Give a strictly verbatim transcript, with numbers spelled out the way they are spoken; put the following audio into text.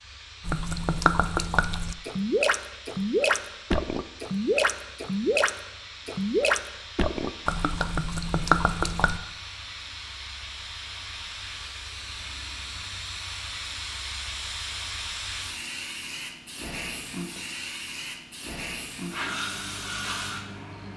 (no speech)